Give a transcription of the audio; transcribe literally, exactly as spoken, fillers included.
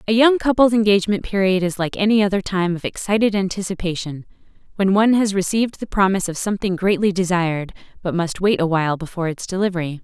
A young couple's engagement period is like any other time of excited anticipation, when one has received the promise of something greatly desired, but must wait a while before its delivery.